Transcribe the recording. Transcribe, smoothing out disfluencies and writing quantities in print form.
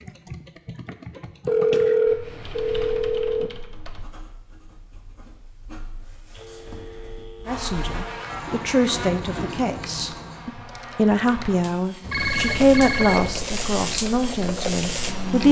Messenger, the true state of the case. In a happy hour, she came at last across an old gentleman with the